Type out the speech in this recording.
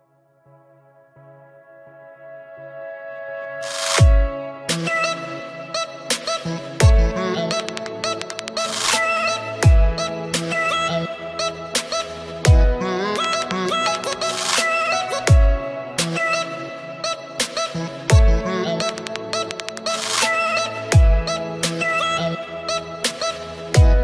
(no speech)